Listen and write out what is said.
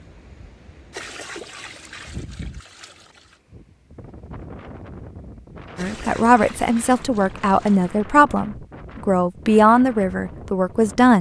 That Robert set himself to work out another problem. Grove beyond the river, the work was done.